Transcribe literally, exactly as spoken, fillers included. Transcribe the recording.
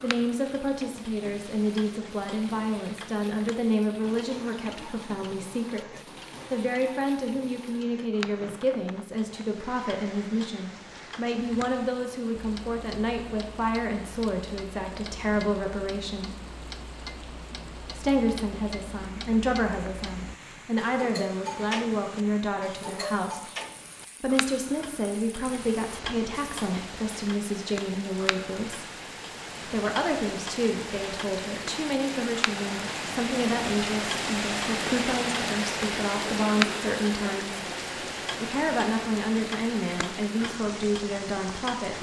The names of the participators in the deeds of blood and violence done under the name of religion were kept profoundly secret. The very friend to whom you communicated your misgivings as to the prophet and his mission might be one of those who would come forth at night with fire and sword to exact a terrible reparation. Stangerson has a son, and Drebber has a son, and either of them would gladly welcome your daughter to their house. But Mister Smith says we probably got to pay a tax on it, boasted Missus Jane in a worried voice. There were other things, too, they had told her, too many for her to remember, something of that interest, and her coupons first we put off the bonds at certain times. We care about nothing under for any man, as these folk do to their darned prophet,